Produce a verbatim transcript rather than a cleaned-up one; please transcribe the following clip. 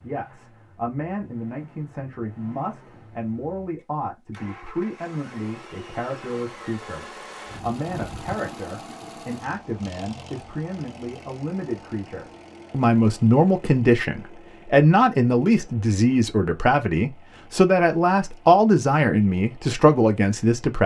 Yes, a man in the nineteenth century must and morally ought to be preeminently a characterless creature. A man of character, an active man, is preeminently a limited creature. My most normal condition, and not in the least disease or depravity, so that at last all desire in me to struggle against this depravity